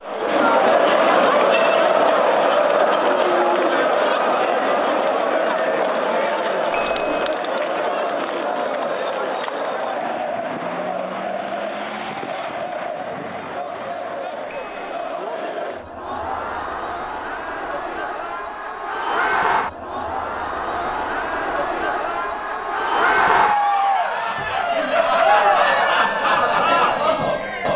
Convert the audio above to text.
(no speech)